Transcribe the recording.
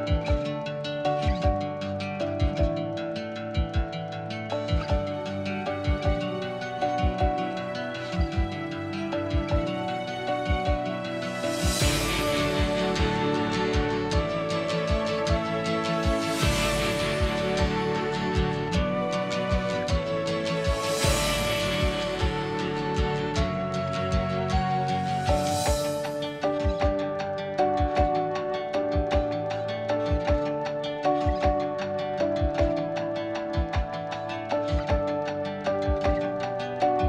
(no speech)